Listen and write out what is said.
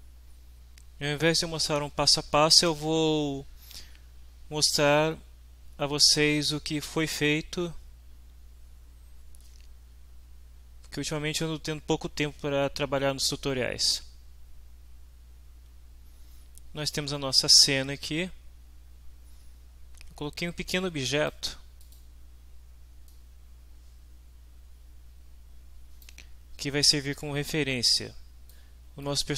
Ao invés de eu mostrar um passo a passo, eu vou mostrar a vocês o que foi feito, porque ultimamente eu ando tendo pouco tempo para trabalhar nos tutoriais. Nós temos a nossa cena aqui. Eu coloquei um pequeno objeto que vai servir como referência. O nosso